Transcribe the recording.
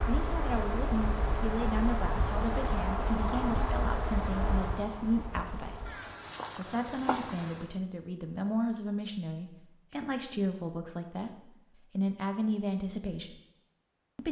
When he told me that I was leaving, he laid down the glass, held up his hand, and began to spell out something in the deaf-mute alphabet. I sat down on the sand and pretended to read the Memoirs of a Missionary. Aunt likes cheerful books like that, in an agony of anticipation.